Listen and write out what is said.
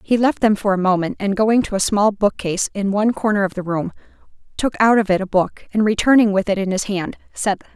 He left them for a moment and, going to a small bookcase in one corner of the room, took out of it a book and, returning with it in his hand, said,